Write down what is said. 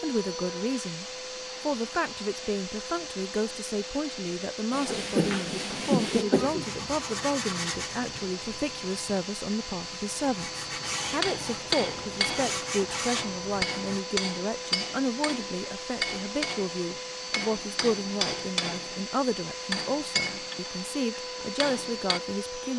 and with a good reason, for the fact of its being perfunctory goes to say pointedly that the masterful theme of his performance is exalted above the vulgar need of actually perficuous service on the part of his servants. Habits of thought with respect to the expression of life in any given direction unavoidably affect the habitual view of what is good and right in life in other directions also. He conceived a jealous regard for his peculiar